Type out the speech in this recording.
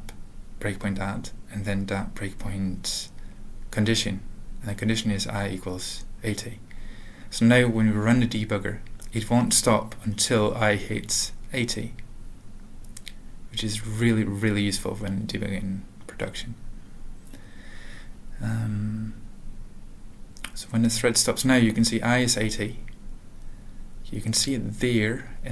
breakpoint add, and then that breakpoint condition, and the condition is I equals 80. So now when we run the debugger, it won't stop until I hits 80, which is really, really useful when debugging production. So when the thread stops now, you can see I is 80. You can see it there